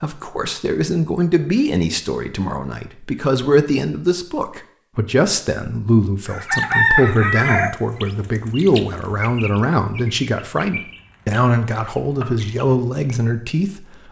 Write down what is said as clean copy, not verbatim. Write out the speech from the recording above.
Of course, there isn't going to be any story tomorrow night, because we're at the end of this book. But just then, Lulu felt something pull her down toward where the big wheel went around and around, and she got frightened. Down and got hold of his yellow legs in her teeth.